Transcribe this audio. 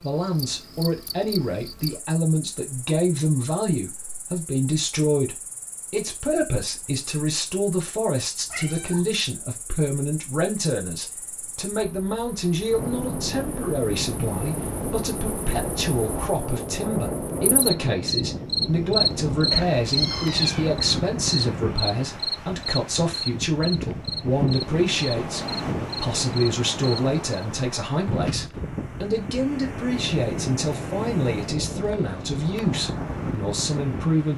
The lands, or at any rate the elements that gave them value, have been destroyed. Its purpose is to restore the forests to the condition of permanent rent earners, to make the mountains yield not a temporary supply, but a perpetual crop of timber. In other cases, neglect of repairs increases the expenses of repairs and cuts off future rental. One depreciates, possibly is restored later and takes a high place, and again depreciates until finally it is thrown out of use, or some improvement